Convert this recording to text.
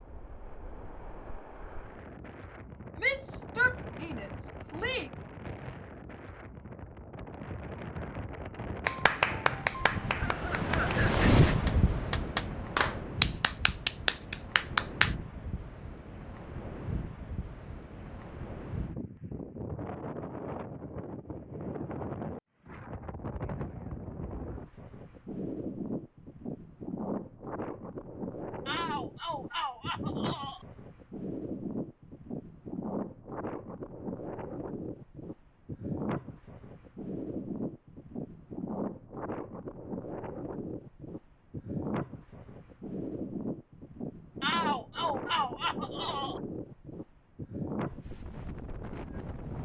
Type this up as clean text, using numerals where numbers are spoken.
Mr. Penis, please.